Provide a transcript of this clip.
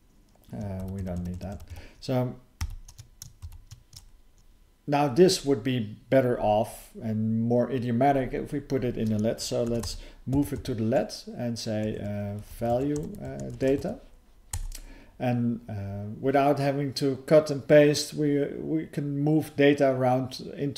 We don't need that. So now this would be better off and more idiomatic if we put it in a let. So let's move it to the let and say value data. And without having to cut and paste, we can move data around